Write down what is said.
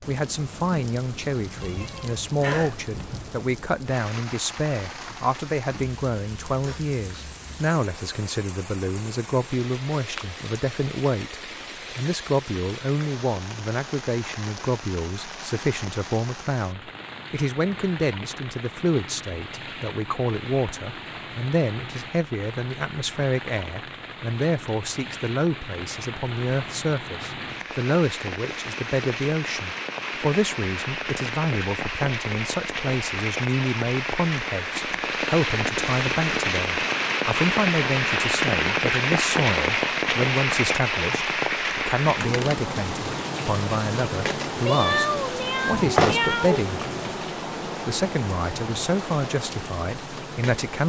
We had some fine young cherry trees in a small orchard that we cut down in despair after they had been growing 12 years. Now let us consider the balloon as a globule of moisture of a definite weight, and this globule only one of an aggregation of globules sufficient to form a cloud. It is when condensed into the fluid state that we call it water, and then it is heavier than the atmospheric air, and therefore seeks the low places upon the earth's surface, the lowest of which is the bed of the ocean. For this reason it is valuable for planting in such places as newly made pond heads, helping to tie the bank together. I think I may venture to say that in this soil, when once established, it cannot be eradicated, one by another, who ask, "What is this but bedding?" The second writer was so far justified in that it cannot